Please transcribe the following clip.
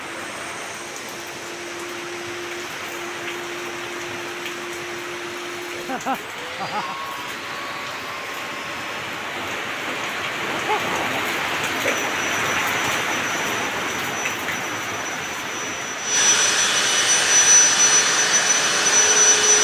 (no speech)